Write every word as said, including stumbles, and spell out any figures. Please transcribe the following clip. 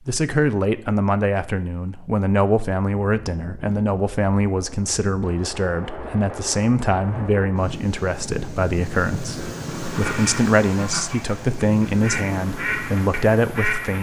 This occurred late on the Monday afternoon when the Noble family were at dinner, and the Noble family was considerably disturbed, and at the same time very much interested by the occurrence. With instant readiness, he took the thing in his hand and looked at it with faint